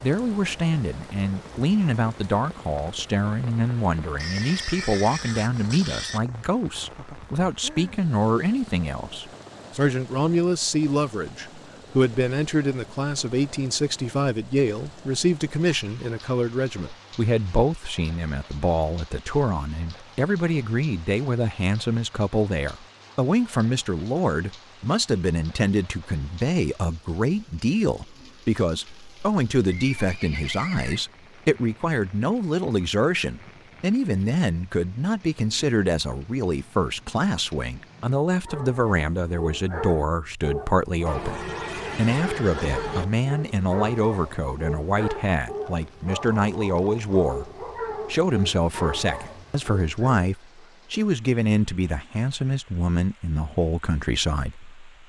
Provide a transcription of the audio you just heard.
There we were standing and leaning about the dark hall, staring and wondering, and these people walking down to meet us like ghosts, without speaking or anything else. Sergeant Romulus C. Loveridge, who had been entered in the class of 1865 at Yale, received a commission in a colored regiment. We had both seen them at the ball at the Turon, and everybody agreed they were the handsomest couple there. A wink from Mr. Lord must have been intended to convey a great deal, because, owing to the defect in his eyes, it required no little exertion, and even then could not be considered as a really first-class wink. On the left of the veranda there was a door stood partly open, and after a bit a man in a light overcoat and a white hat, like Mr. Knightley always wore, showed himself for a second. As for his wife, she was given in to be the handsomest woman in the whole countryside.